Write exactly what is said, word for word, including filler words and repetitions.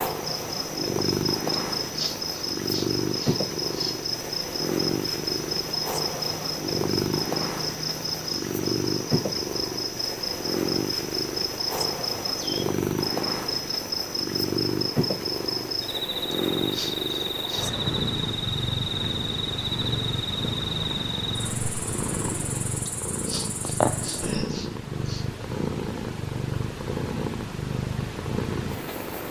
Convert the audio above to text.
(no speech)